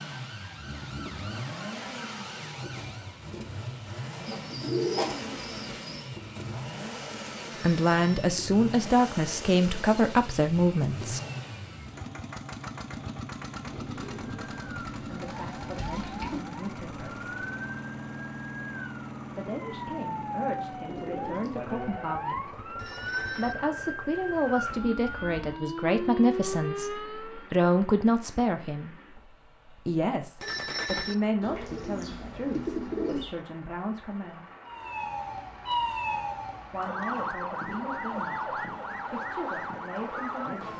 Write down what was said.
and land as soon as darkness came to cover up their movements. The Danish king urged him to return to Copenhagen, but as the Quirinal was to be decorated with great magnificence, Rome could not spare him. Yes, but he may not be telling the truth, was Surgeon Brown's comment. One more about the Queen of Denmark. If Tudor had laid in the